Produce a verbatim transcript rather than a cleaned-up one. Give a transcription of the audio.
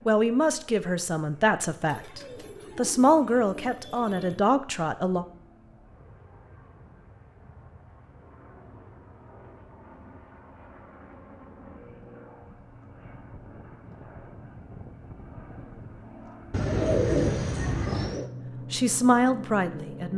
Well, we must give her someone, that's a fact. The small girl kept on at a dog trot along. She smiled brightly at